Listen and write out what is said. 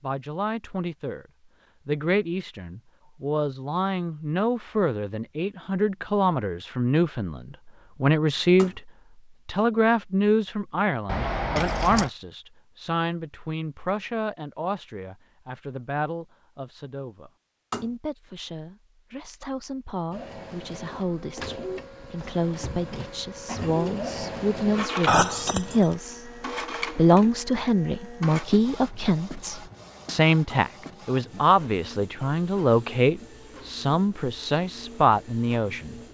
By July 23rd, the Great Eastern was lying no further than 800 kilometers from Newfoundland when it received telegraphed news from Ireland of an armistice signed between Prussia and Austria after the Battle of Sadowa. In Bedfordshire, Resthausen Park, which is a whole district, enclosed by ditches, walls, woodlands, rivers and hills, belongs to Henry, Marquis of Kent. Same tack. It was obviously trying to locate some precise spot in the ocean.